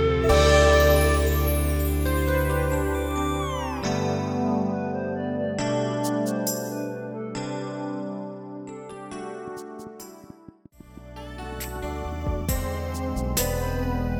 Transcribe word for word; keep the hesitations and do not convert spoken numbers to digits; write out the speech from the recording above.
(no speech)